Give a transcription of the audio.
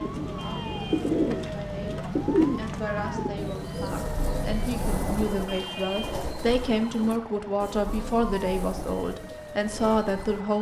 And whereas they were parked and people knew the way well, they came to Mirkwood Water before the day was old and saw that the whole